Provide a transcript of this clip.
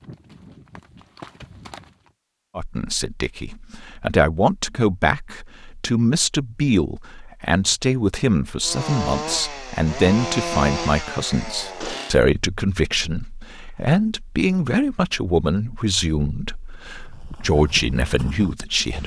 said Dickie, and I want to go back to Mr. Beale and stay with him for 7 months, and then to find my cousins. Sorry to conviction, and being very much a woman, resumed. Georgie never knew that she had